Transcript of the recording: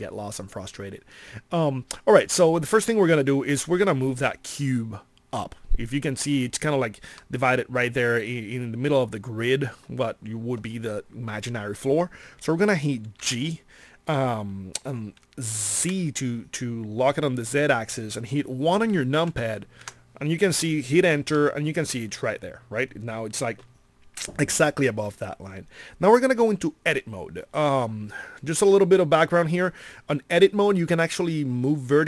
get lost and frustrated. All right, so the first thing we're gonna do is we're gonna move that cube up. If you can see, it's kind of like divided right there in the middle of the grid, what would be the imaginary floor. So we're gonna hit G and Z to lock it on the Z axis, and hit 1 on your numpad, and you can see, hit enter, and you can see it's right there, right? Now it's like exactly above that line. Now we're gonna go into edit mode. Just a little bit of background here. On edit mode, you can actually move vertically